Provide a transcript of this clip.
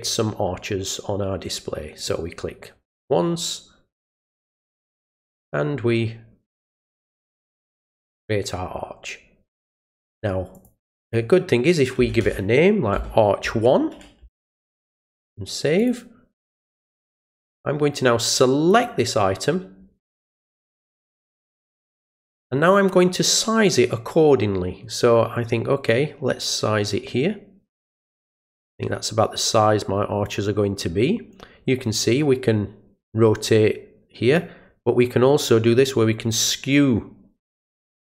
some archers on our display. So we click once and we create our arch. Now a good thing is if we give it a name like arch 1 and save, I'm going to now select this item and now I'm going to size it accordingly. So I think, okay, let's size it here. I think that's about the size my archers are going to be. You can see we can rotate here, but we can also do this where we can skew